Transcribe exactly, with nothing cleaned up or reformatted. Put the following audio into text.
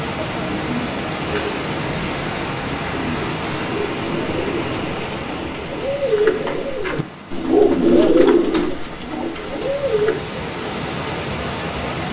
(no speech)